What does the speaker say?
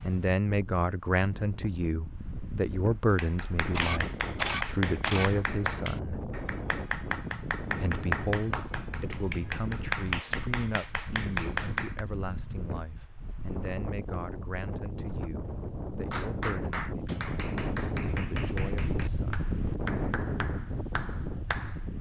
And then may God grant unto you that your burdens may be light through the joy of his Son. And behold, it will become a tree springing up in you unto everlasting life. And then may God grant unto you that your burdens may be light through the joy of his Son.